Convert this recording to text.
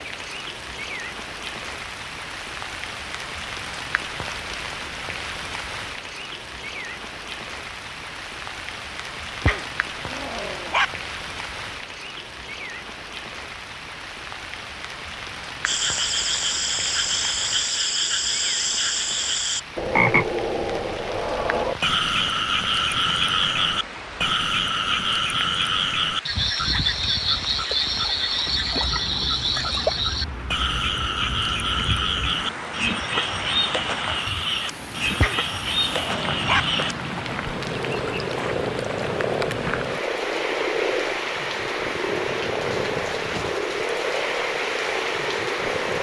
(no speech)